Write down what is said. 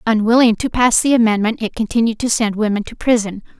Unwilling to pass the amendment, it continued to send women to prison.